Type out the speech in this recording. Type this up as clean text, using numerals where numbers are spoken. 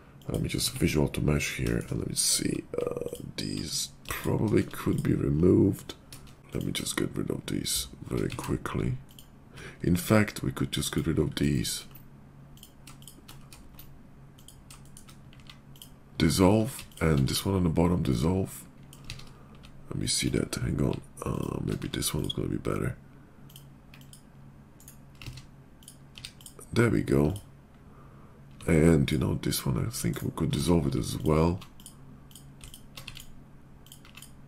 Let me just visual to mesh here, and let me see. These probably could be removed. Let me just get rid of these very quickly. In fact, we could just get rid of these. Dissolve, and this one on the bottom, dissolve. Let me see that. Hang on. Maybe this one's gonna be better. There we go. And you know, this one I think we could dissolve it as well.